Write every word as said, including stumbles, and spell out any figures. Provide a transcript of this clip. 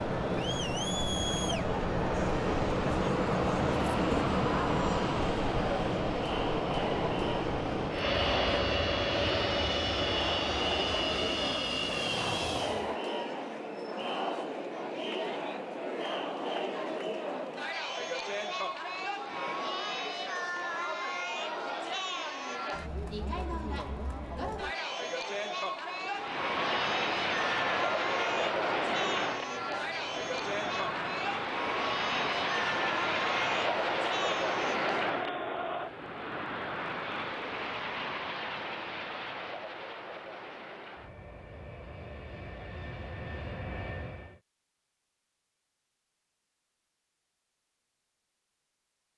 (no speech)